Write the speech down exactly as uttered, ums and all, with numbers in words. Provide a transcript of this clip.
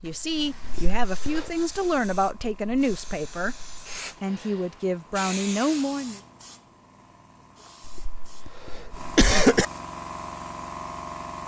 You see, you have a few things to learn about taking a newspaper. And he would give Brownie no more...